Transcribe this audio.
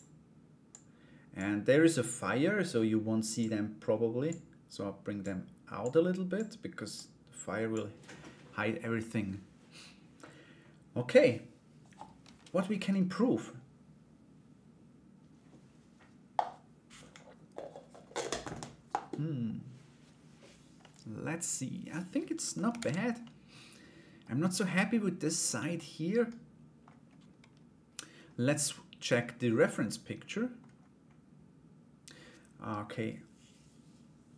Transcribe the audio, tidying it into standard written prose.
And there is a fire, so you won't see them probably. So I'll bring them out a little bit because the fire will hide everything. Okay, what we can improve. Let's see, I think it's not bad. I'm not so happy with this side here. Let's check the reference picture. Okay,